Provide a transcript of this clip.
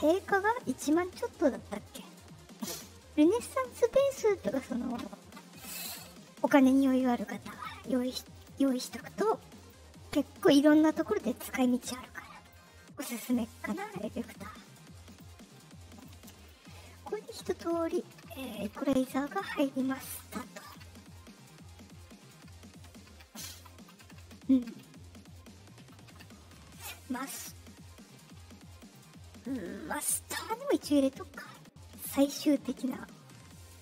定価が1万ちょっとだったっけ。ルネッサンスベースとかお金に余裕ある方は用意しとくと結構いろんなところで使い道あるからおすすめかな。エフェクターこれで一通り、エクライザーが入りましたと。マスターでも一応入れとくか。最終的な